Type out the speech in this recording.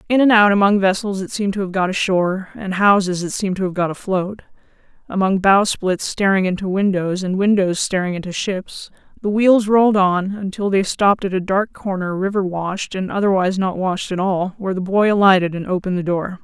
In and out among vessels that seemed to have got ashore, and houses that seemed to have got afloat. Among bowsplits staring into windows, and windows staring into ships, the wheels rolled on until they stopped at a dark corner river-washed and otherwise not washed at all, where the boy alighted and opened the door.